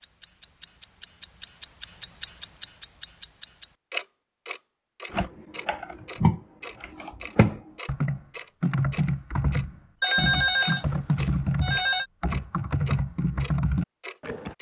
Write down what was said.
(no speech)